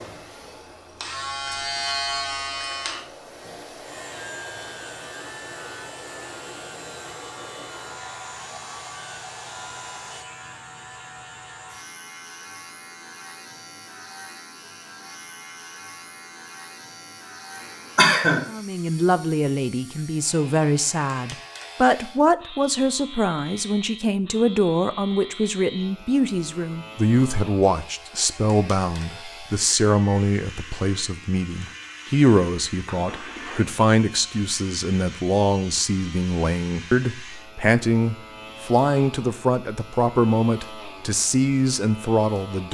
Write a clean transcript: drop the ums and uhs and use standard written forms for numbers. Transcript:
Charming and lovely a lady can be so very sad. But what was her surprise when she came to a door on which was written Beauty's Room? The youth had watched, spellbound, this ceremony at the place of meeting. Heroes, he thought, could find excuses in that long, seething lane, panting, flying to the front at the proper moment to seize and throttle the